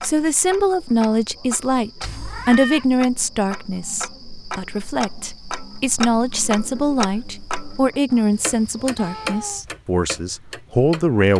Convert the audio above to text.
So the symbol of knowledge is light, and of ignorance darkness. But reflect, is knowledge sensible light, or ignorance sensible darkness? Forces hold the railway